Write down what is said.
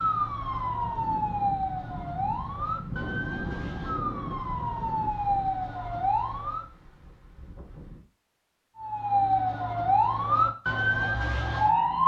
(no speech)